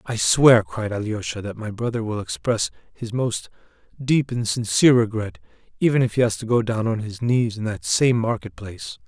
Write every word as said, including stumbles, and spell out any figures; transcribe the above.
"I swear," cried Alyosha, "that my brother will express his most deep and sincere regret, even if he has to go down on his knees in that same marketplace."